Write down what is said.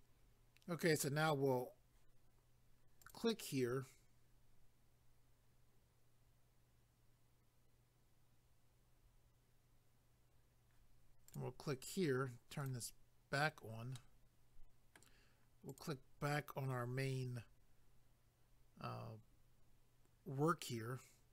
Okay, so now we'll click here. And we'll click here, turn this back on. We'll click back on our main work here.